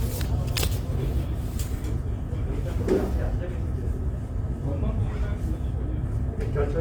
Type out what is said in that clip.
(no speech)